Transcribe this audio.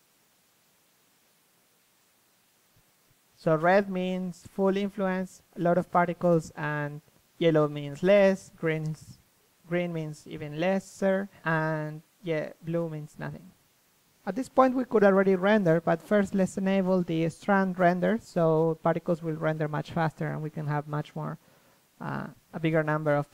So red means full influence, a lot of particles, and yellow means less, green means even lesser, and blue means nothing. At this point we could already render, but first let's enable the strand render, so particles will render much faster and we can have much more, a bigger number of